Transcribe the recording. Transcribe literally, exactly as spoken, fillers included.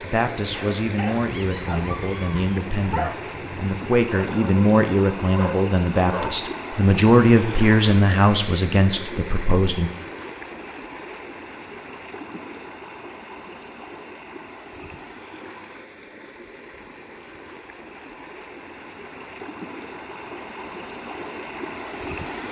Baptist was even more irreclaimable than the Independent, and the Quaker even more irreclaimable than the Baptist. The majority of peers in the House was against the proposed